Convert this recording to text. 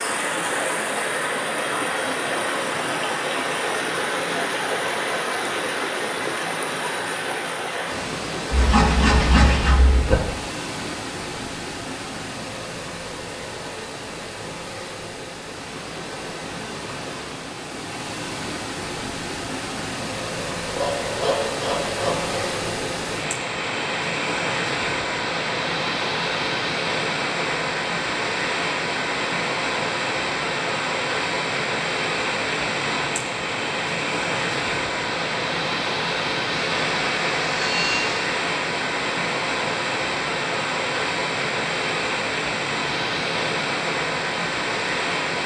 (no speech)